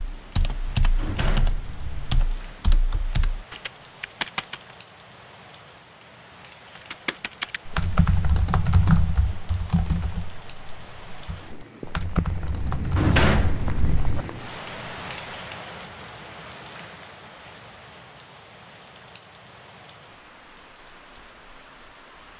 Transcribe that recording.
(no speech)